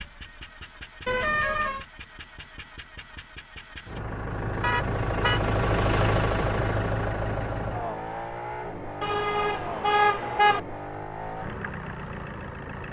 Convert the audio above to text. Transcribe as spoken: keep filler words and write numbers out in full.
(no speech)